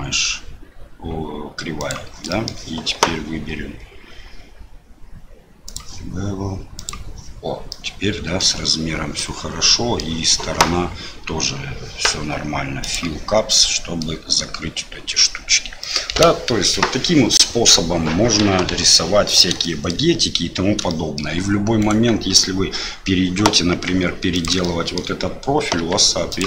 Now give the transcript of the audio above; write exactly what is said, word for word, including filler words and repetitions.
кривая, да, и теперь выберем bevel. О, теперь, да, с размером все хорошо, и сторона тоже все нормально. Fill caps, чтобы закрыть вот эти штучки. Да, то есть вот таким вот способом можно рисовать всякие багетики и тому подобное. И в любой момент, если вы перейдете, например, переделывать вот этот профиль, у вас соответственно